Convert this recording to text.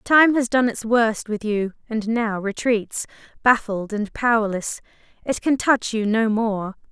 Time has done its worst with you, and now retreats, baffled and powerless. It can touch you no more.